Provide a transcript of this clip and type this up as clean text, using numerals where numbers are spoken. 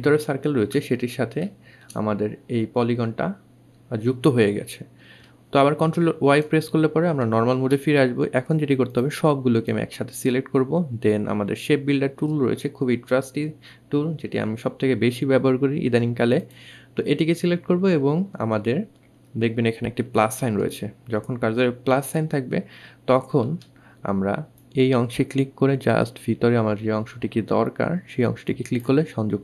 ভিতরে সার্কেল রয়েছে সেটির সাথে আমাদের এই পলিগনটা যুক্ত হয়ে গেছে। তো আবার কন্ট্রোল ওয়াই প্রেস করলে পরে আমরা নর্মাল মোডে ফিরে আসবো। এখন যেটি করতে হবে সবগুলোকে আমি একসাথে সিলেক্ট করব। দেন আমাদের শেপ বিল্ডার টুল রয়েছে, খুবই ট্রাস্টি টুল, যেটি আমি সবথেকে বেশি ব্যবহার করি ইদানিংকালে। তো এটিকে সিলেক্ট করব এবং আমাদের দেখবেন এখানে একটি প্লাস সাইন রয়েছে। যখন কার্সারে প্লাস সাইন থাকবে তখন আমরা এই অংশে ক্লিক করে জাস্ট ভিতরে আমার যে অংশটিকে দরকার সেই অংশটিকে ক্লিক করলে সংযোগ